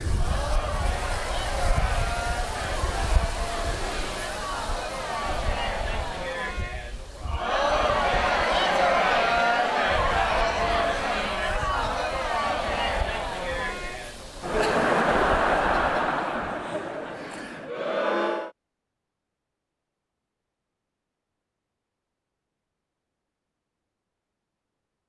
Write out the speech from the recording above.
(no speech)